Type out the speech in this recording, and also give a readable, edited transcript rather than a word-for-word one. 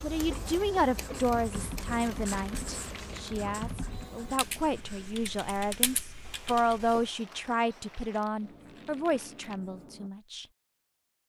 What are you doing out of doors this time of the night? She asked, without quite her usual arrogance, for although she tried to put it on, her voice trembled too much.